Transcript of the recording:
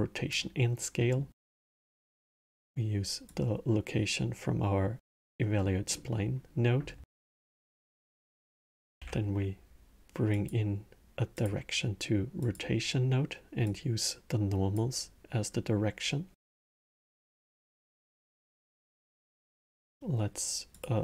rotation in scale. We use the location from our evaluate spline node. Then we bring in a direction to rotation node and use the normals as the direction. Let's